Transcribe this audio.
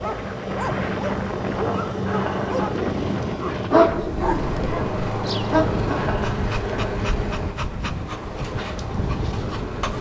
(no speech)